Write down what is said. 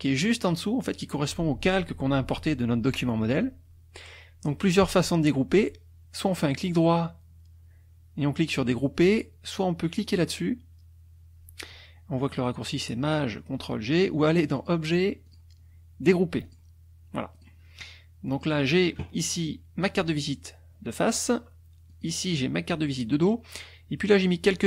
qui est juste en dessous, en fait, qui correspond au calque qu'on a importé de notre document modèle. Donc plusieurs façons de dégrouper, soit on fait un clic droit et on clique sur dégrouper, soit on peut cliquer là-dessus. On voit que le raccourci c'est Maj, CTRL-G, ou aller dans Objet, dégrouper. Voilà. Donc là j'ai ici ma carte de visite de face, ici j'ai ma carte de visite de dos, et puis là j'ai mis quelques